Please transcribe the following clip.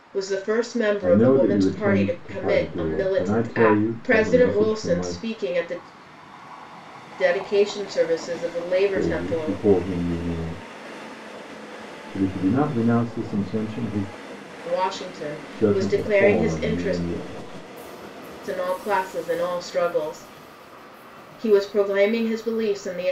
was the first member of the Women's Party to commit a militant act. President Wilson, speaking at the dedication services of the Labor Temple, if you do not renounce this intention, Washington, was declaring his interest in all classes and all struggles. He was proclaiming his beliefs in the